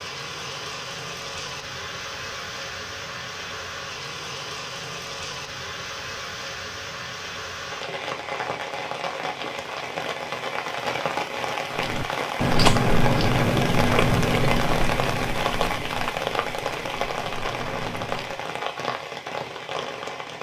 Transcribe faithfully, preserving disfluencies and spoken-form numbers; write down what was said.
(no speech)